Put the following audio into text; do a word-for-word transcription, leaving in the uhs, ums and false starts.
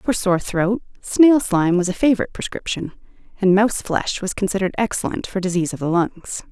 For sore throat, snail slime was a favorite prescription, and mouse flesh was considered excellent for disease of the lungs.